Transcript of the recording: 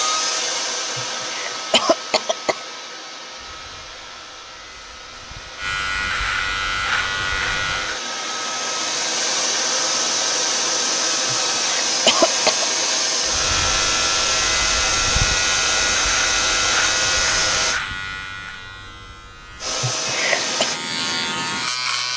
(no speech)